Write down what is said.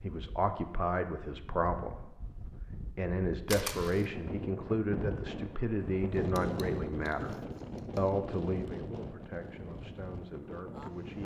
He was occupied with his problem, and in his desperation he concluded that the stupidity did not greatly matter, all to leave a little protection of stones and dirt to which he